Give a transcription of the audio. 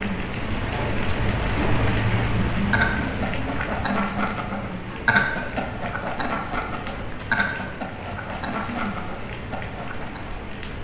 (no speech)